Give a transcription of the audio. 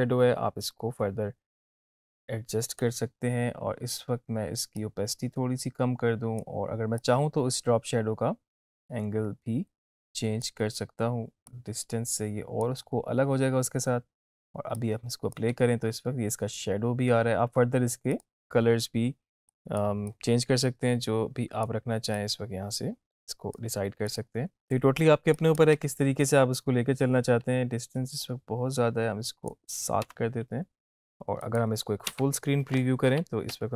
है, आप इसको फर्दर एडजस्ट कर सकते हैं। और इस वक्त मैं इसकी ओपेसिटी थोड़ी सी कम कर दूं, और अगर मैं चाहूं तो इस ड्रॉप शेडो का एंगल भी चेंज कर सकता हूं डिस्टेंस से, ये और उसको अलग हो जाएगा उसके साथ। और अभी आप इसको प्ले करें तो इस वक्त ये इसका शेडो भी आ रहा है। आप फर्दर इसके कलर्स भी चेंज कर सकते हैं, जो भी आप रखना चाहें इस वक्त यहाँ से इसको डिसाइड कर सकते हैं। तो ये टोटली आपके अपने ऊपर है किस तरीके से आप इसको लेकर चलना चाहते हैं। डिस्टेंस इस वक्त बहुत ज़्यादा है, हम इसको 7 कर देते हैं। और अगर हम इसको एक फुल स्क्रीन प्रीव्यू करें तो इस वक्त